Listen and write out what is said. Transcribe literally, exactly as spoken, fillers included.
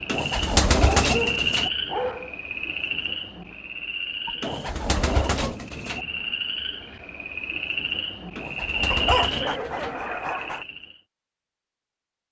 (no speech)